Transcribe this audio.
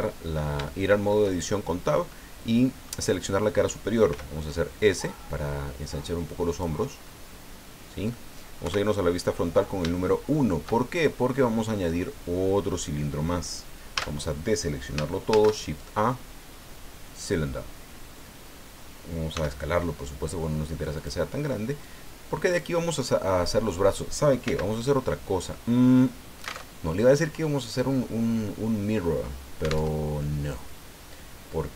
ir al modo de edición con Tab y seleccionar la cara superior. Vamos a hacer S para ensanchar un poco los hombros, ¿sí? Vamos a irnos a la vista frontal con el número 1. ¿Por qué? Porque vamos a añadir otro cilindro más. Vamos a deseleccionarlo todo, Shift A, Cylinder. Vamos a escalarlo, por supuesto, bueno, no nos interesa que sea tan grande, porque de aquí vamos a hacer los brazos. ¿Sabe qué? Vamos a hacer otra cosa. No, le iba a decir que íbamos a hacer un mirror, pero no. ¿Por